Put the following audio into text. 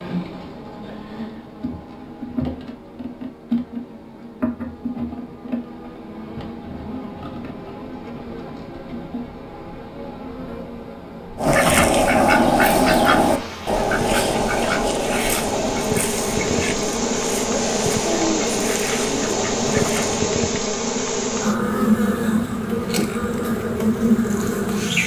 (no speech)